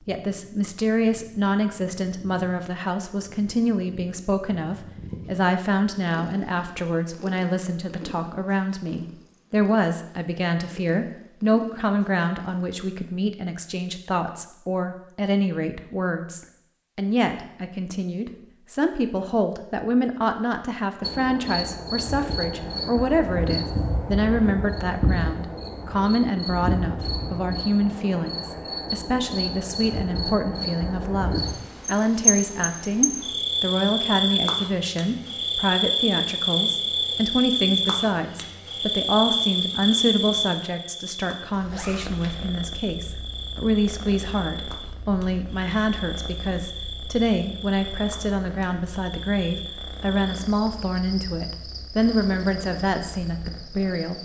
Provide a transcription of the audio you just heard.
Yet this mysterious, non-existent mother of the house was continually being spoken of, as I found now and afterwards when I listened to the talk around me. There was, I began to fear, no common ground on which we could meet and exchange thoughts, or, at any rate, words. "And yet," I continued, "some people hold that women ought not to have the franchise, or suffrage, or whatever it is." Then I remembered that ground, common and broad enough, of our human feelings, especially the sweet and important feeling of love. Ellen Terry's acting, the Royal Academy Exhibition, private theatricals, and 20 things besides, but they all seemed unsuitable subjects to start conversation with in this case, but really squeeze hard. Only my hand hurts because today, when I pressed it on the ground beside the grave, I ran a small thorn into it. Then the remembrance of that scene at the burial